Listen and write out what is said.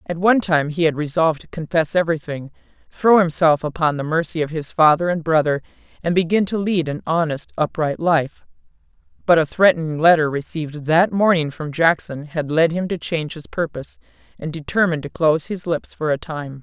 At one time he had resolved to confess everything, throw himself upon the mercy of his father and brother, and begin to lead an honest, upright life. But a threatening letter received that morning from Jackson had led him to change his purpose, and determined to close his lips for a time.